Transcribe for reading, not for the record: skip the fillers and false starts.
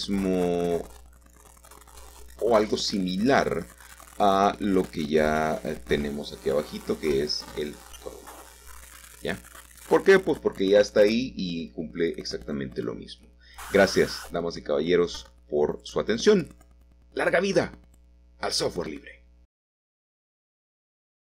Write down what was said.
o algo similar a lo que ya tenemos aquí abajito, que es el code. ¿Ya? ¿Por qué? Pues porque ya está ahí y cumple exactamente lo mismo. Gracias, damas y caballeros, por su atención. ¡Larga vida al software libre!